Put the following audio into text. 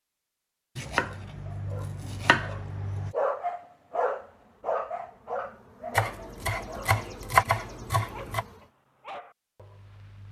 (no speech)